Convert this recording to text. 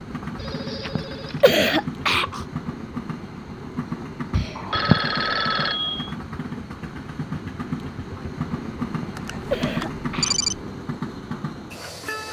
(no speech)